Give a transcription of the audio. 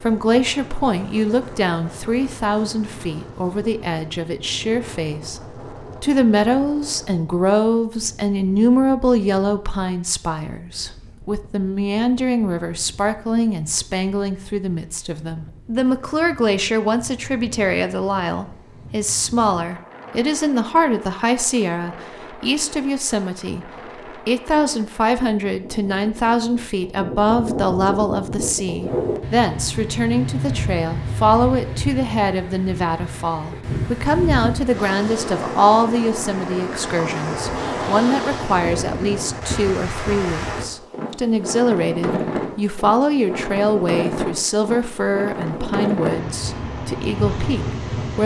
From Glacier Point, you look down 3,000 feet over the edge of its sheer face to the meadows and groves and innumerable yellow pine spires, with the meandering river sparkling and spangling through the midst of them. The McClure Glacier, once a tributary of the Lyell, is smaller. It is in the heart of the High Sierra, east of Yosemite, 8,500 to 9,000 feet above the level of the sea. Thence, returning to the trail, follow it to the head of the Nevada Fall. We come now to the grandest of all the Yosemite excursions, one that requires at least 2 or 3 weeks. And exhilarated, you follow your trail way through silver fir and pine woods to Eagle Peak,